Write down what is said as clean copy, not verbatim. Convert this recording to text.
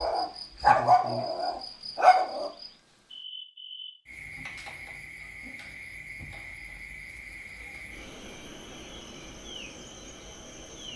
(no speech)